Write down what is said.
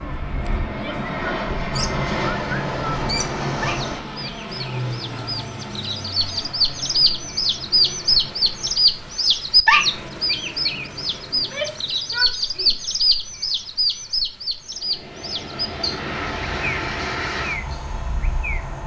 (no speech)